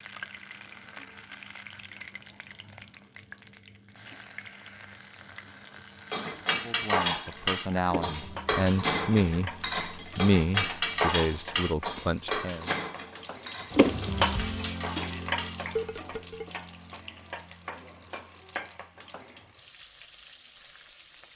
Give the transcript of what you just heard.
Blend of personality. And me, raised little clenched hands.